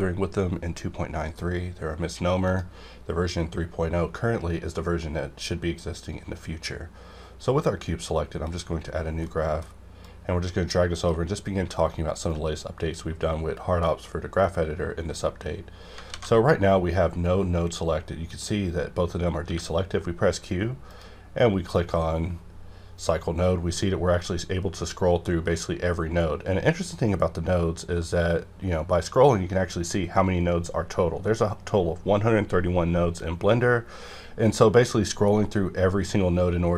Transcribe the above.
with them in 2.93. They're a misnomer. The version 3.0 currently is the version that should be existing in the future. So with our cube selected, I'm just going to add a new graph, and we're just going to drag this over and just begin talking about some of the latest updates we've done with HardOps for the graph editor in this update. So right now we have no node selected. You can see that both of them are deselected. We press Q and we click on cycle node, we see that we're actually able to scroll through basically every node. And the interesting thing about the nodes is that, by scrolling you can actually see how many nodes are total. There's a total of 131 nodes in Blender, and so basically scrolling through every single node in order